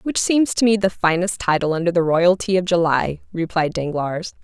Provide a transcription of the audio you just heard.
"Which seems to me the finest title under the royalty of July," replied Danglars.